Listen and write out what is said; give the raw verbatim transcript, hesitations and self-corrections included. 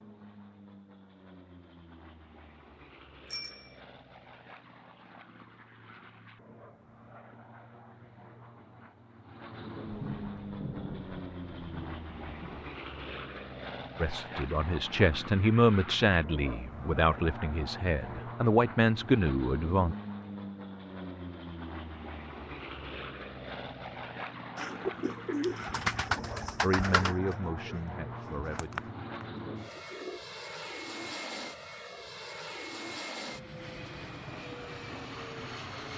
Rested on his chest, and he murmured sadly, without lifting his head, and the white man's canoe advanced. Very memory of motion had forever.